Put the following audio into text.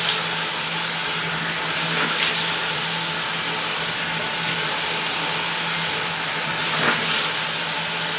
(no speech)